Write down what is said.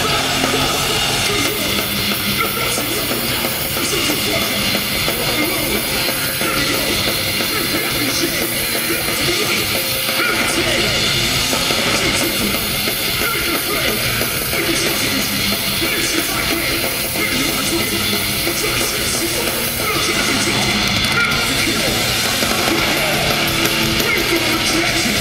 (no speech)